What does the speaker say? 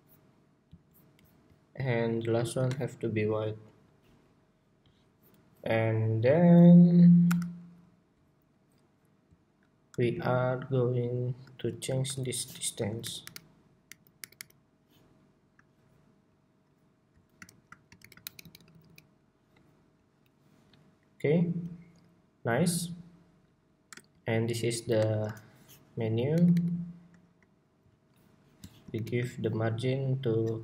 and the last one have to be white. And then we are going to change this distance. Okay, nice. And this is the menu. We give the margin to